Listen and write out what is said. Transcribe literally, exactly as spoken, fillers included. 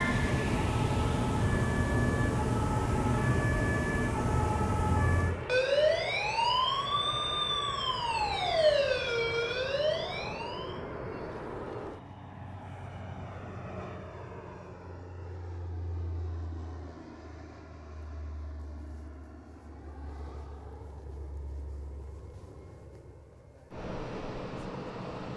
(no speech)